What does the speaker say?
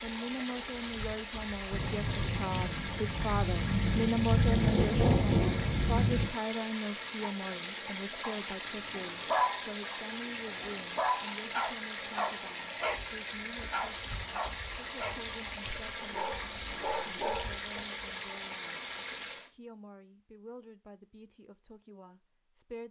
When Minamoto no Yoritomo was just a child, his father, Minamoto no Yoshitomo, fought with Taira no Kiyomori and was killed by treachery, so his family was ruined, and Yoshitomo's concubine, whose name was Kosama, took her children and fled from the capital and built her roaming on their land. Kiyomori, bewildered by the beauty of Tokiwa, spared